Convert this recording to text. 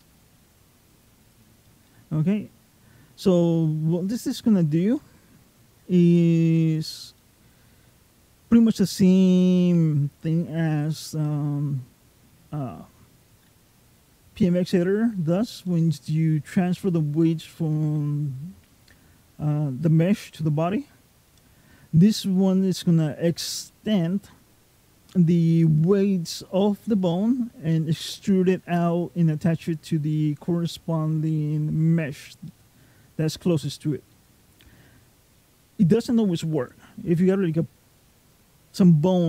Okay, so what this is gonna do is pretty much the same thing as PMX editor does when you transfer the weights from the mesh to the body. This one is gonna extend the weights of the bone and extrude it out and attach it to the corresponding mesh that's closest to it. It doesn't always work. If you got like some bone